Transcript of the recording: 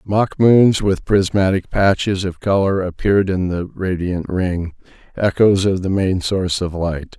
Mock moons with prismatic patches of color appeared in the radiant ring, echoes of the main source of light.